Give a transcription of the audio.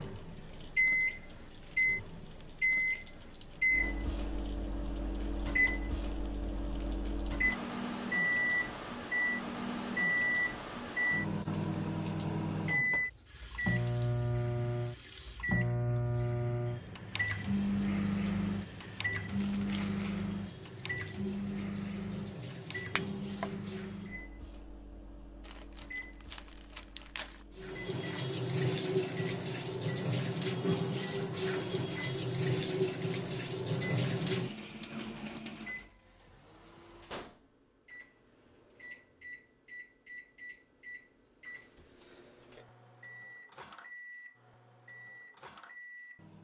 (no speech)